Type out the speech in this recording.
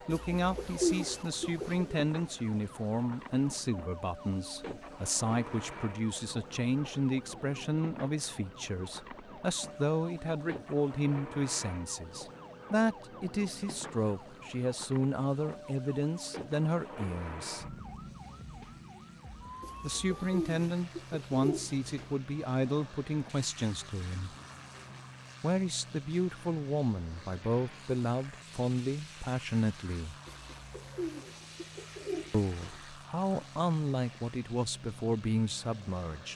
Looking up, he sees the superintendent's uniform and silver buttons, a sight which produces a change in the expression of his features, as though it had recalled him to his senses. That it is his stroke, she has soon other evidence than her ears. The superintendent at once sees it would be idle putting questions to him. Where is the beautiful woman, by both beloved fondly, passionately? Oh, how unlike what it was before being submerged.